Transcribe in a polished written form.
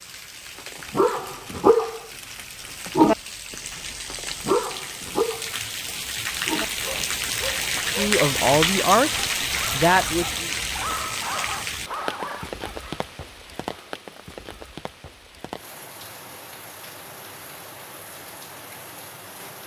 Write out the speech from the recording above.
Of all the art, that which